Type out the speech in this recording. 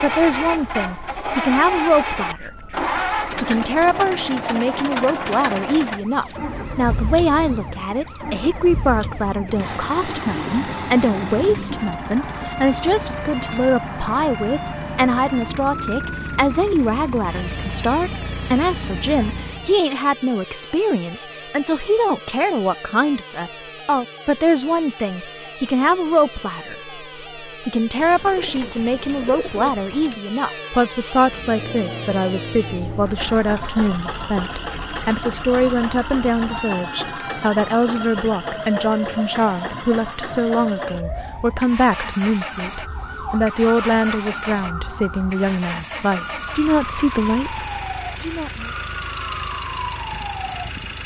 But there's one thing. We can have a rope ladder. We can tear up our sheets and make him a rope ladder easy enough. Now, the way I look at it, a hickory bark ladder don't cost nothing and don't waste nothing, and it's just as good to load up a pie with and hide in a straw tick as any rag ladder you can start. And as for Jim, he ain't had no experience, and so he don't care what kind of a... Oh, but there's one thing. He can have a rope ladder. We can tear up our sheets and make him a rope ladder easy enough. 'Twas with thoughts like this that I was busy while the short afternoon was spent, and the story went up and down the village, how that Elzevir Block and John Trenchard, who left so long ago, were come back to Moonfleet, and that the old lander was drowned, saving the young man's life. Do you not see the light? Do you not know?